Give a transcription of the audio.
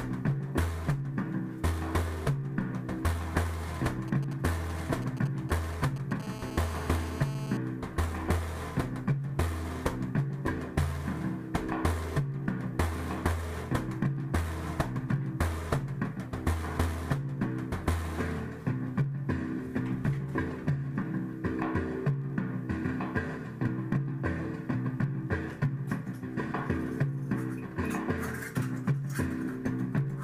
(no speech)